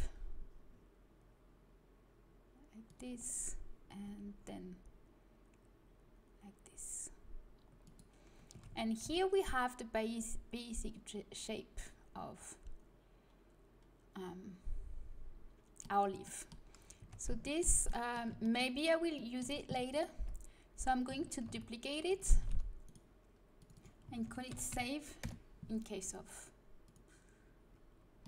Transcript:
like this, and then like this. And here we have the basic shape of our leaf. So this, maybe I will use it later. So I'm going to duplicate it and call it save in case of